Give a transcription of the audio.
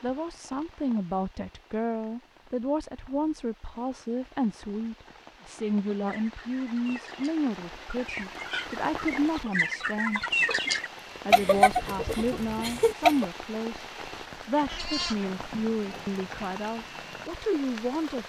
There was something about that girl that was at once repulsive and sweet, a singular impudence mingled with pity that I could not understand. As it was past midnight, some were close. That hit me in fury, and he cried out, "What do you want of